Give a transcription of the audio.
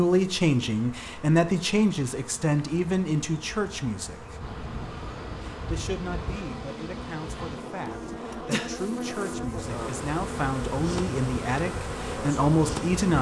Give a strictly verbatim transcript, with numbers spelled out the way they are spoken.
changing, and that the changes extend even into church music. This should not be, but it accounts for the fact that true church music is now found only in the attic and almost eaten up